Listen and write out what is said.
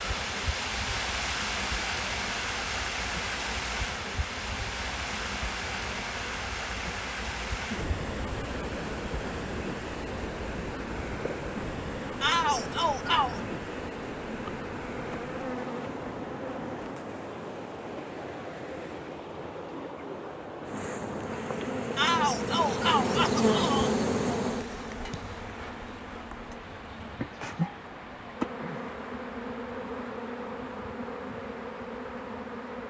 Ow! Ow! Ow! Ow! Ow! Ow! Ow!